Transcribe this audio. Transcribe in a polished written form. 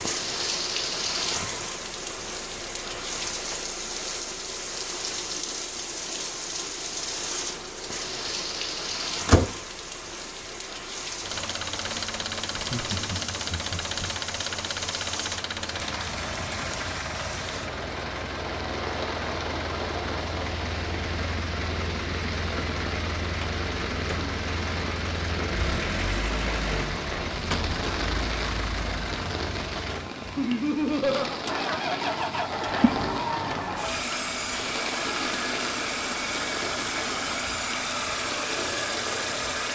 (no speech)